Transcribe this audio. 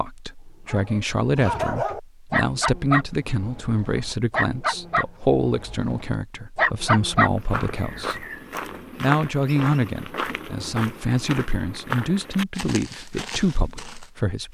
walked, dragging Charlotte after him, now stepping into the kennel to embrace at a glance the whole external character of some small public house. Now jogging on again, as some fancied appearance induced him to believe it too public for his